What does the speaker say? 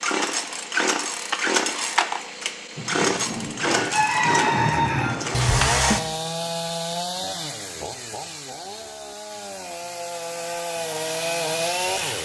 (no speech)